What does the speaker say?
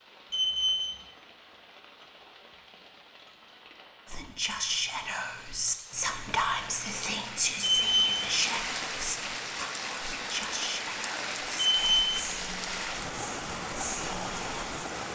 Than just shadows. Sometimes the things you see in the shadows are more than just shadows.